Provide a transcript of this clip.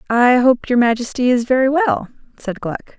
"I hope your majesty is very well," said Gluck.